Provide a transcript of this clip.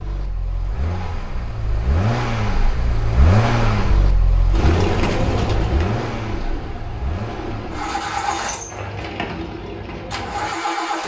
(no speech)